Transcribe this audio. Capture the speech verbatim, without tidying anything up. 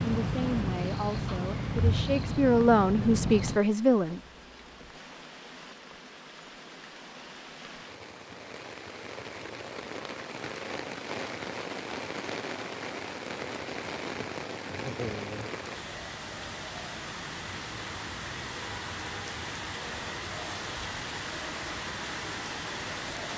In the same way, also, it is Shakespeare alone who speaks for his villain.